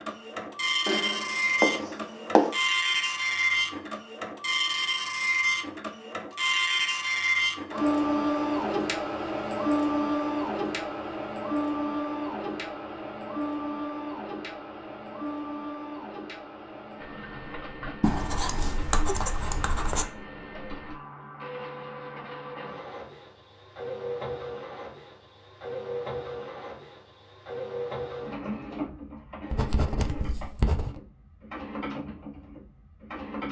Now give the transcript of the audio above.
(no speech)